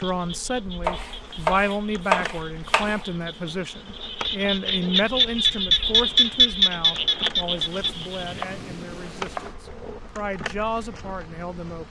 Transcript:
drawn suddenly, violently backward and clamped in that position, and a metal instrument forced into his mouth while his lips bled in their resistance, pried jaws apart and held them open.